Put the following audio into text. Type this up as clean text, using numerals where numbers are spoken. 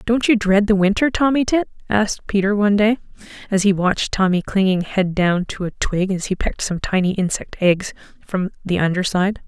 "Don't you dread the winter, Tommy Tit?" asked Peter one day, as he watched Tommy clinging head down to a twig as he pecked some tiny insect eggs from the underside.